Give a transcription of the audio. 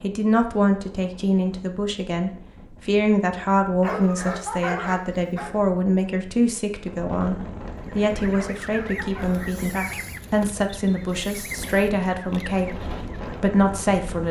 He did not want to take Jean into the bush again, fearing that hard walking such as they had had the day before would make her too sick to go on. Yet he was afraid to keep on the beaten path. 10 steps in the bushes, straight ahead from a cave, but not safe for